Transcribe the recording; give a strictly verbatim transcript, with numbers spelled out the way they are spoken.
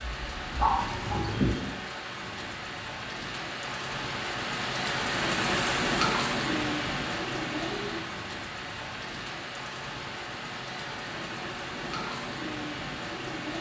(no speech)